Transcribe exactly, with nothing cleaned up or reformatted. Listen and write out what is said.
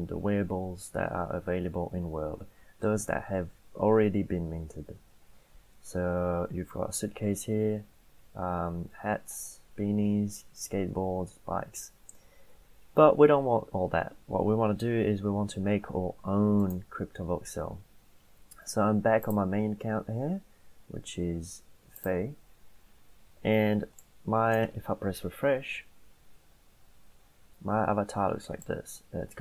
the wearables that are available in World, those that have already been minted. So you've got a suitcase here, um, hats, beanies, skateboards, bikes. But we don't want all that. What we want to do is we want to make our own CryptoVoxel. So I'm back on my main account here, which is Faye. And my if I press refresh, my avatar looks like this. It's